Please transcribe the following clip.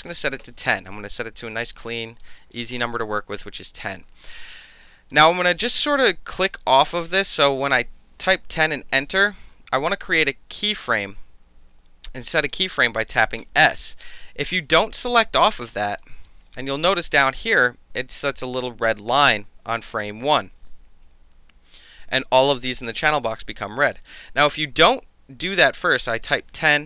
going to set it to 10. I'm going to set it to a nice, clean, easy number to work with, which is 10. Now I'm going to just sort of click off of this, so when I type 10 and enter, I want to create a keyframe and set a keyframe by tapping S. If you don't select off of that, and you'll notice down here it sets a little red line on frame 1. And all of these in the channel box become red. Now if you don't do that first, I type 10